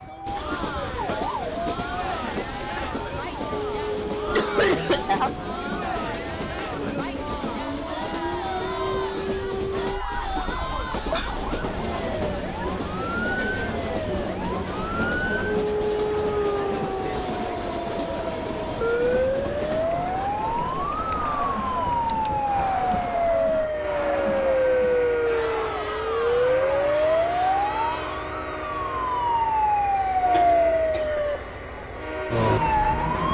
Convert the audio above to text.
(no speech)